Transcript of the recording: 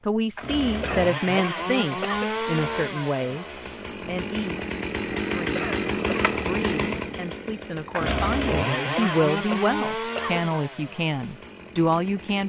But we see that if man thinks in a certain way, and eats, breathes, and sleeps in a corresponding way, he will be well. Channel if you can. Do all you can